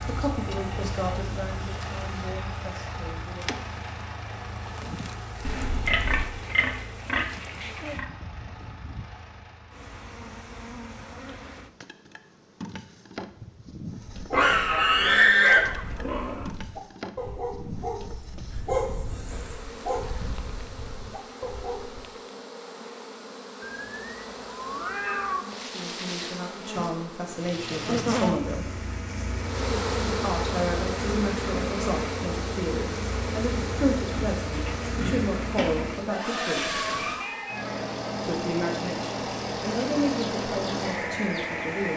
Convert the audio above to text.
The copy the link was garbage loads of times, yeah. That's crazy. To have the charm and fascination of Mr. Somerville. Art, however, is a matter of exalted feeling, and if the fruit is pleasant, we should not quarrel about the tree. With the imagination, and not only with the poetic opportunity for real